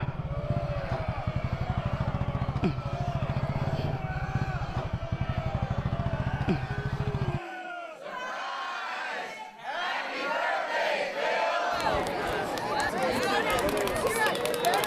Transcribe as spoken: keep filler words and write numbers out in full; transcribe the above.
(no speech)